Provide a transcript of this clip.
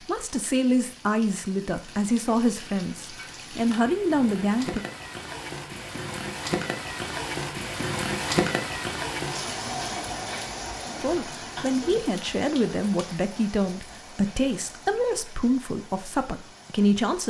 Master Saley's eyes lit up as he saw his friends, and hurrying down the gangplank, when he had shared with them what Becky termed a taste, a mere spoonful of supper. Any chance